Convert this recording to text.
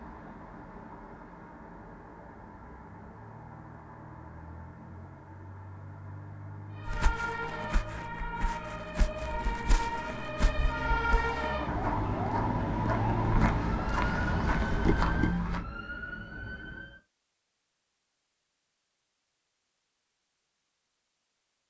(no speech)